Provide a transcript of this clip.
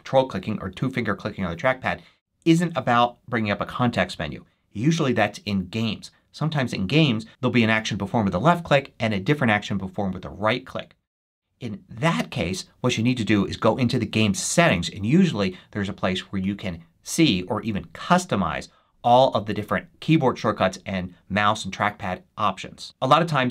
control clicking or two-finger clicking on the trackpad isn't about bringing up a context menu. Usually that's in games. Sometimes in games there'll be an action performed with a left click and a different action performed with a right click. In that case what you need to do is go into the game settings, and usually there's a place where you can see or even customize all of the different keyboard shortcuts and mouse and trackpad options. A lot of times